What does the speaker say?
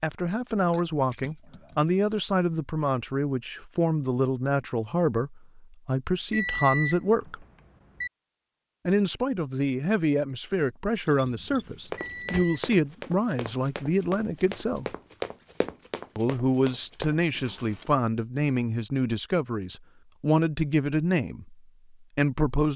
After half an hour's walking, on the other side of the promontory which formed the little natural harbor, I perceived Hans at work. And in spite of the heavy atmospheric pressure on the surface, you will see it rise like the Atlantic itself. Who was tenaciously fond of naming his new discoveries, wanted to give it a name, and proposed